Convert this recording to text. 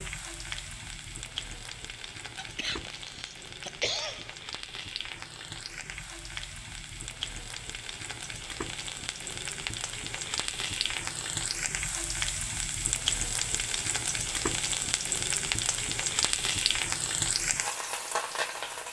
(no speech)